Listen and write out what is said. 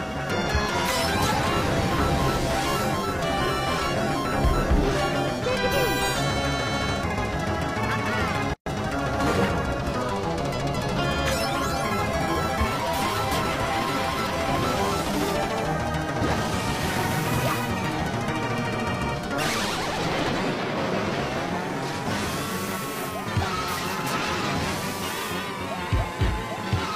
(no speech)